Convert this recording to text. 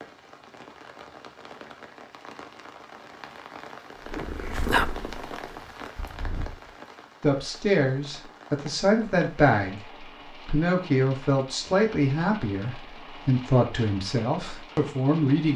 Upstairs, at the sight of that bag, Pinocchio felt slightly happier and thought to himself, "Perform reading